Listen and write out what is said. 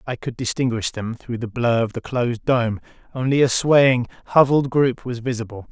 I could distinguish them through the blur of the closed dome. Only a swaying, huddled group was visible,